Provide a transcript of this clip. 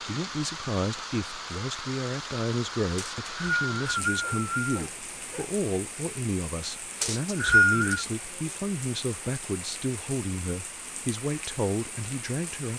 Do not be surprised if, whilst we are at Diana's Grove, occasional messages come for you, for all or any of us. When Alan saw Mealy slip, he flung himself backwards, still holding her. His weight told, and he dragged her up